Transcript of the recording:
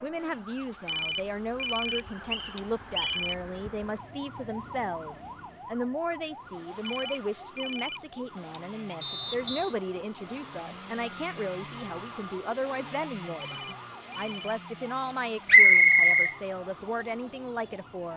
Women have views now. They are no longer content to be looked at merely. They must see for themselves. And the more they see, the more they wish to domesticate man and admit that there's nobody to introduce us, and I can't really see how we can do otherwise than ignore them. I'm blessed if in all my experience I ever sailed athwart anything like it afore.